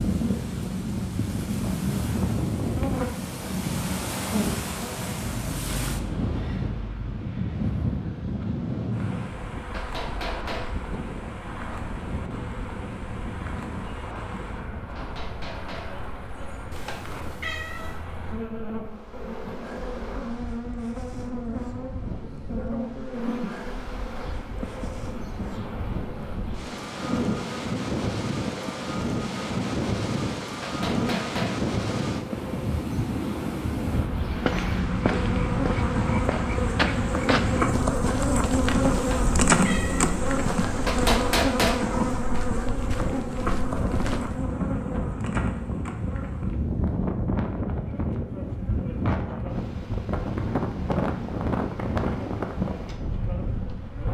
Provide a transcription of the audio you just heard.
(no speech)